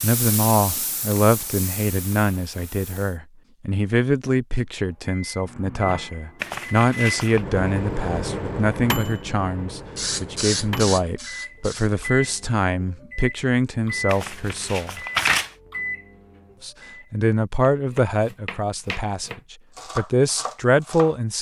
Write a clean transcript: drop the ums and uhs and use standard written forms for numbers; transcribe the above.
And of them all, I loved and hated none as I did her. And he vividly pictured to himself Natasha, not as he had done in the past, with nothing but her charms, which gave him delight, but for the first time, picturing to himself her soul. And in a part of the hut across the passage. But this dreadful and